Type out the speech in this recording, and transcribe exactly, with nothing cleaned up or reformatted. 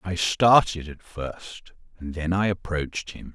I started at first, and then I approached him.